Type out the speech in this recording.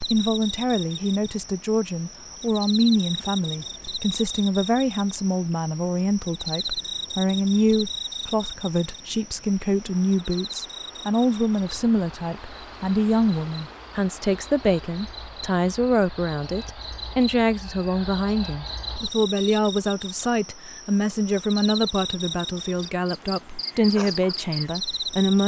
Involuntarily he noticed a Georgian or Armenian family, consisting of a very handsome old man of Oriental type, wearing a new, cloth-covered sheepskin coat and new boots, an old woman of similar type, and a young woman. Hans takes the bacon, ties a rope around it, and drags it along behind him. Before Belial was out of sight, a messenger from another part of the battlefield galloped up into her bedchamber, and